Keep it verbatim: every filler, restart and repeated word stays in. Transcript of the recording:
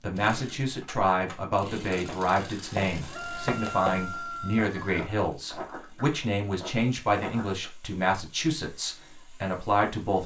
The Massachusetts tribe about the bay derived its name, signifying near the great hills, which name was changed by the English to Massachusetts, and applied to both